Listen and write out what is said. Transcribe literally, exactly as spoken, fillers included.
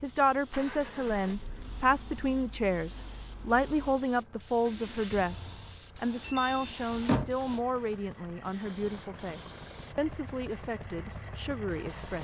His daughter, Princess Helene, passed between the chairs, lightly holding up the folds of her dress, and the smile shone still more radiantly on her beautiful face. Offensively affected, sugary expression.